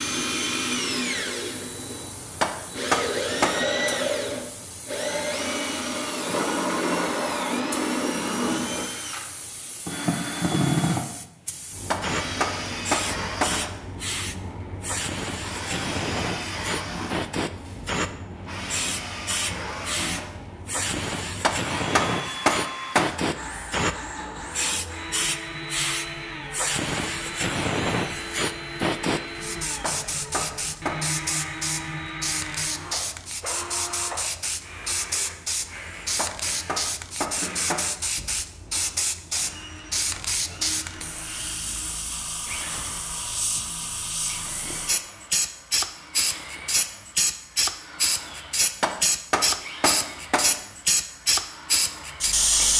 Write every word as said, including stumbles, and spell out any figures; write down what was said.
(no speech)